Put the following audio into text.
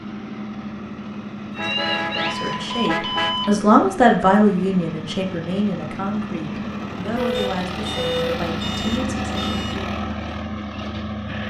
Insert shape. As long as that vital union and shape remain in the concrete, no otherwise the same by continued succession of